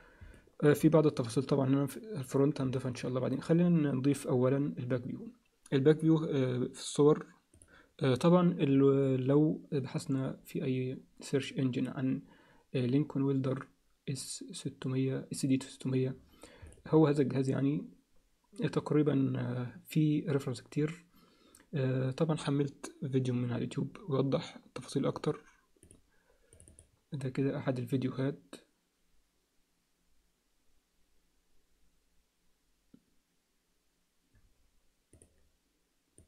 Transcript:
في بعض التفاصيل طبعا في الفرونت هنضيفها ان شاء الله بعدين. خلينا نضيف اولا الباك فيو. الباك فيو في الصور طبعا لو بحثنا في اي سيرش انجن عن لينكولن ويلدر S600 SD600 هو هذا الجهاز، يعني تقريبا في ريفرنس كتير. طبعا حملت فيديو من على اليوتيوب ويوضح التفاصيل اكتر. ده كده احد الفيديوهات.